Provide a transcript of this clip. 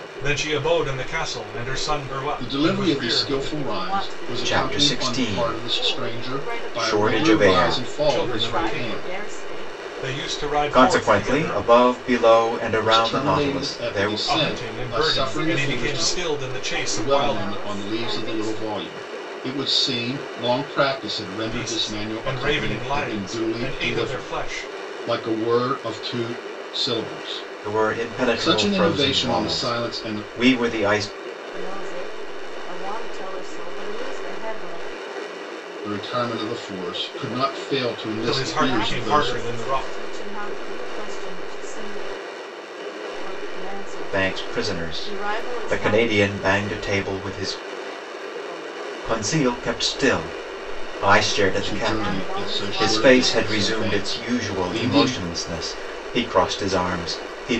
Then she abode in the castle, and her son grew up. The delivery of these skillful rhymes was accompanied on the part of the stranger by shortage of air. Rise and fall of his right hand. They used to ride. Consequently, above, below, and around the Nautilus, there was hunting and birding, and he became skilled in the chase of wild on the leaves of the little volume. It would seem long practice had rendered this manual accompaniment duly delivered, like a word of 2 syllables. The word impenetrable. Such an innovation on the silence and the... We were the ice. The retirement of the force could not fail to enlist his heart became harder than the rock. Banks prisoners. The Canadian banged a table with his... Conseil kept still. I stared at the captain. His face had resumed its usual emotionlessness. He crossed his arms. He